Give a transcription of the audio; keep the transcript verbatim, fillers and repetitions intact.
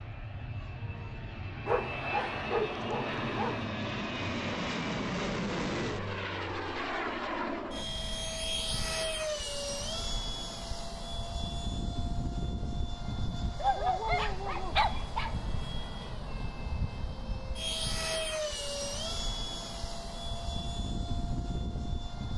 (no speech)